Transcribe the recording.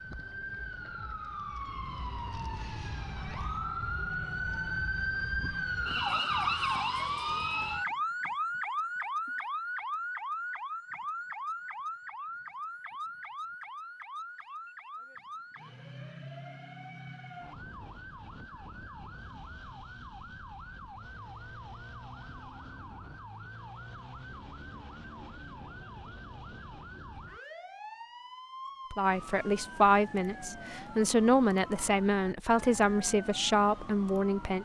Live for at least 5 minutes, and Sir Norman at the same moment felt his arm receive a sharp and warning pinch.